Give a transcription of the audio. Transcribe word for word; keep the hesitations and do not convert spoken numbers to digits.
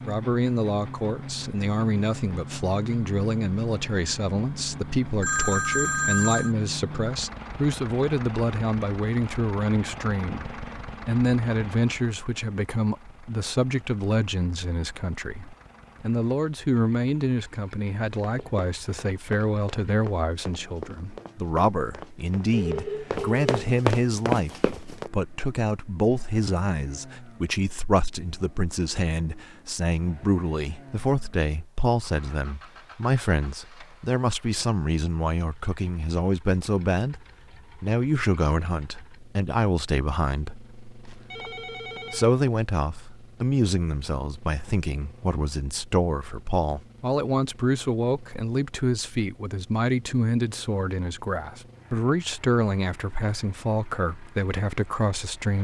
Robbery in the law courts, in the army nothing but flogging, drilling, and military settlements. The people are tortured, enlightenment is suppressed. Bruce avoided the bloodhound by wading through a running stream, and then had adventures which have become the subject of legends in his country. And the lords who remained in his company had likewise to say farewell to their wives and children. The robber, indeed, granted him his life, but took out both his eyes, which he thrust into the prince's hand, saying brutally. The fourth day, Paul said to them, "My friends, there must be some reason why your cooking has always been so bad. Now you shall go and hunt, and I will stay behind." So they went off, amusing themselves by thinking what was in store for Paul. All at once Bruce awoke and leaped to his feet with his mighty two-handed sword in his grasp. But to reach Stirling after passing Falkirk, they would have to cross a stream